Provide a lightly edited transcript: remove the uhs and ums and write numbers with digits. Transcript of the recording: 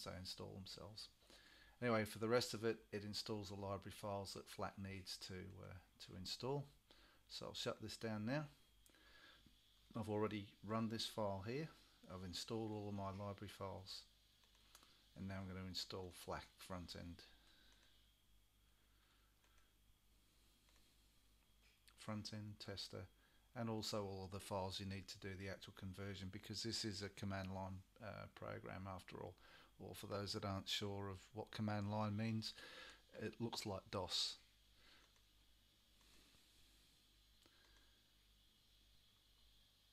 they install themselves. Anyway, for the rest of it, it installs the library files that FLAC needs to install. So I'll shut this down now. I've already run this file here. I've installed all of my library files, and now I'm going to install FLAC front end. Front end tester, and also all of the files you need to do the actual conversion, because this is a command line program after all. Or for those that aren't sure of what command line means, it looks like DOS.